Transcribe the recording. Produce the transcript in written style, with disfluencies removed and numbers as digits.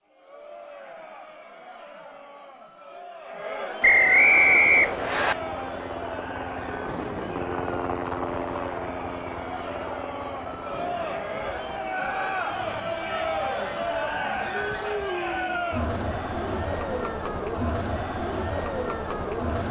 (no speech)